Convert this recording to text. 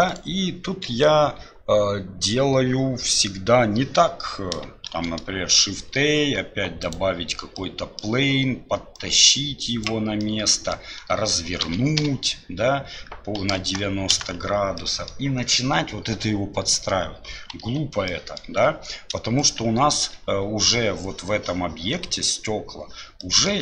И тут я делаю всегда не так. Там, например, Shift-A, опять добавить какой-то plane, подтащить его на место, развернуть, да, на 90 градусов и начинать вот это его подстраивать. Глупо это, да, потому что у нас уже вот в этом объекте стекла уже